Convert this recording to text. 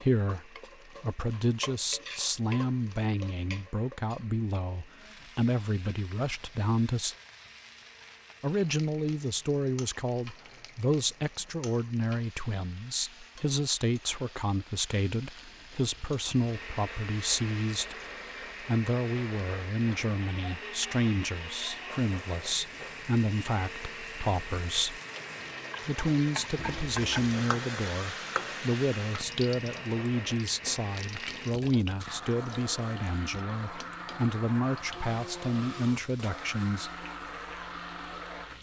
Here a prodigious slam-banging broke out below, and everybody rushed down to see. Originally the story was called Those Extraordinary Twins. His estates were confiscated, his personal property seized, and there we were in Germany, strangers, friendless, and in fact paupers. The twins took a position near the door. The widow stood at Luigi's side, Rowena stood beside Angelo, and the march passed on the introductions